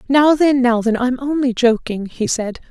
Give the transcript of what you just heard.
Now then, I'm only joking," he said.